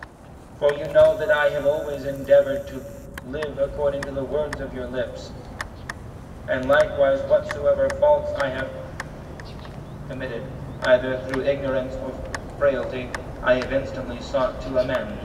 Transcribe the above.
For you know that I have always endeavored to live according to the words of your lips, and likewise whatsoever faults I have committed, either through ignorance or frailty, I have instantly sought to amend.